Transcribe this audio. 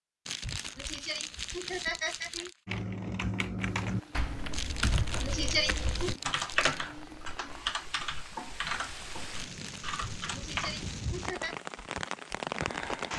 (no speech)